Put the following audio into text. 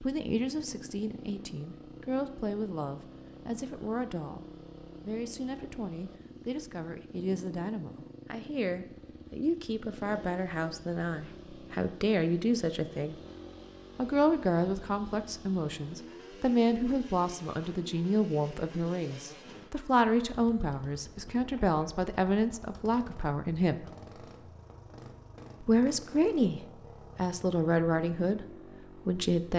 Between the ages of 16 and 18, girls play with love as if it were a doll. Very soon after 20, they discover it is the dynamo. I hear that you keep a far better house than I. How dare you do such a thing? A girl regards with complex emotions the man who has blossomed under the genial warmth of her rays. The flattery to own powers is counterbalanced by the evidence of lack of power in him. "Where is Granny?" asked Little Red Riding Hood, when she had